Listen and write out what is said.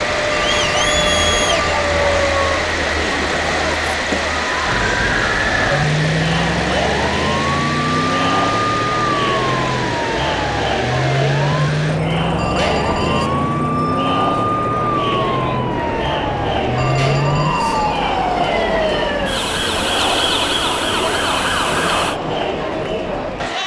(no speech)